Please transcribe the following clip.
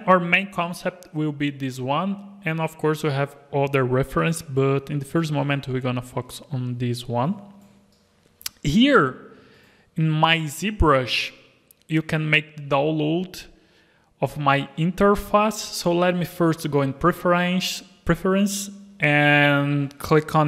Our main concept will be this one, and of course we have other reference, but in the first moment we're gonna focus on this one. Here in my ZBrush, you can make the download of my interface. So let me first go in preference and click on